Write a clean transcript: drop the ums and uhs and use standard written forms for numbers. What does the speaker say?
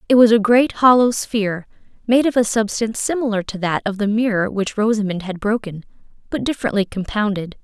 It was a great hollow sphere, made of a substance similar to that of the mirror which Rosamond had broken, but differently compounded.